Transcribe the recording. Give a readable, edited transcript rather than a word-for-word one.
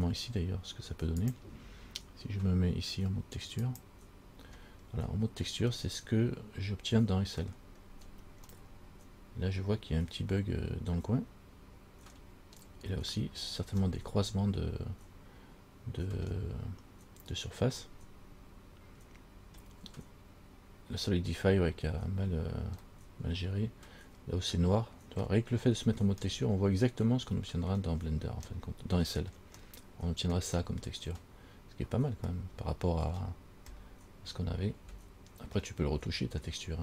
Ici d'ailleurs, ce que ça peut donner. Si je me mets ici en mode texture, voilà, en mode texture, c'est ce que j'obtiens dans SL. Là, je vois qu'il y a un petit bug dans le coin. Et là aussi, certainement des croisements de surface. La Solidify, ouais, qui a mal géré. Là où c'est noir. Avec le fait de se mettre en mode texture, on voit exactement ce qu'on obtiendra dans Blender, en fin de compte, dans SL. On obtiendra ça comme texture, ce qui est pas mal quand même par rapport à ce qu'on avait. Après tu peux le retoucher ta texture, hein.